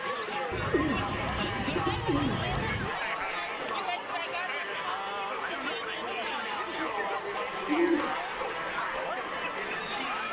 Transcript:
(no speech)